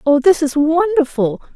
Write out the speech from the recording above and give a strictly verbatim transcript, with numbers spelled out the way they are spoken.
Oh, this is wonderful!